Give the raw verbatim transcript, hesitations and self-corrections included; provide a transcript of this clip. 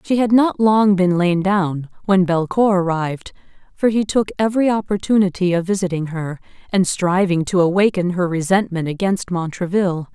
She had not long been lain down when Belcour arrived, for he took every opportunity of visiting her and striving to awaken her resentment against Montraville.